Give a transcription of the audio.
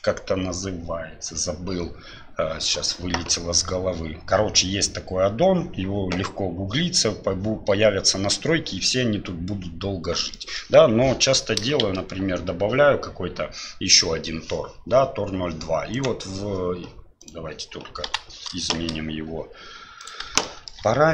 как-то называется, забыл, сейчас вылетело с головы. Короче, есть такой аддон, его легко гуглиться, появятся настройки, и все они тут будут долго жить. Да, но часто делаю, например, добавляю какой-то еще один Tor, да, Tor 0.2. И вот давайте только изменим его параметры.